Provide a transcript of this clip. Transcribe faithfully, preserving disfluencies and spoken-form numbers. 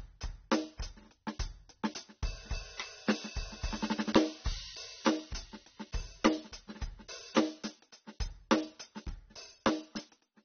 (no speech)